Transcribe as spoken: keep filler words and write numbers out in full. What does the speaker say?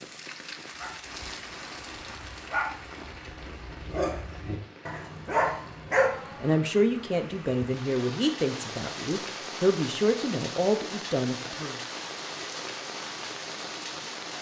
And I'm sure you can't do better than hear what he thinks about you. He'll be sure to know all that you've done at the party.